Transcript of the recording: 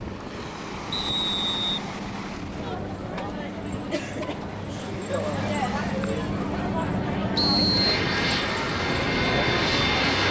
(no speech)